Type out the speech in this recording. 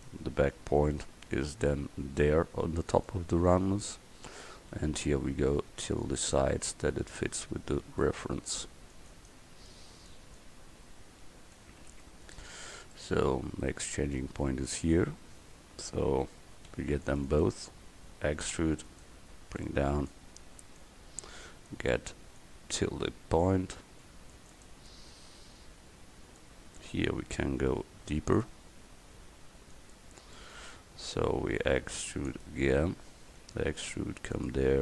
The back point is then there on the top of the roundness, and here we go till the sides that it fits with the reference. So next changing point is here, so we get them both, extrude, bring down, get till the point. Here we can go deeper, so we extrude again, the extrude come there,